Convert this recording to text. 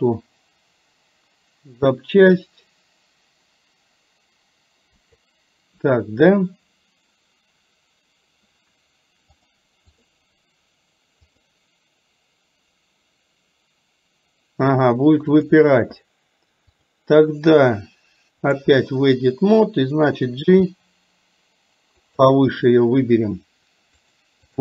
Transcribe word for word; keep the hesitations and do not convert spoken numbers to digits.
что запчасть. Так, да. Ага, будет выпирать. Тогда опять в Edit Mode, и значит G повыше ее выберем.